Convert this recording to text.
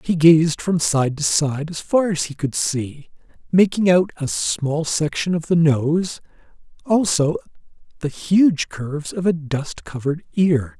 He gazed from side to side as far as he could see, making out a small section of the nose, also the huge curves of a dust-covered ear.